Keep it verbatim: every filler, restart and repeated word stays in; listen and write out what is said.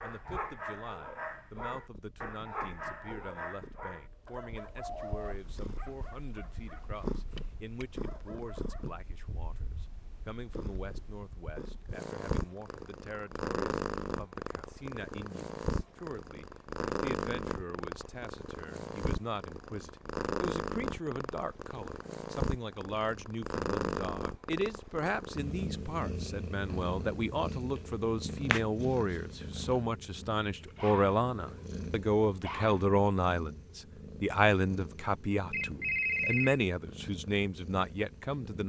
On the fifth of July, the mouth of the Ternantines appeared on the left bank, forming an estuary of some four hundred feet across, in which it pours its blackish waters, coming from the west-northwest after having walked the territories of the Casina Indians. Surely, if the adventurer was taciturn, he was not inquisitive. It was a creature of a dark color, something like a large Newfoundland dog. It is perhaps in these parts, said Manuel, that we ought to look for those female warriors who so much astonished Orellana, the go of the Calderon Islands, the island of Capiatu, and many others whose names have not yet come to the